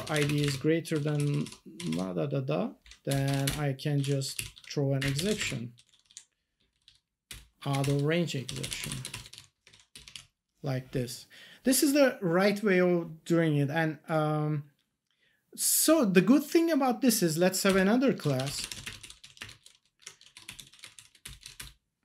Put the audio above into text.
ID is greater than then I can just throw an exception, out of range exception, like this. This is the right way of doing it. And so the good thing about this is, let's have another class.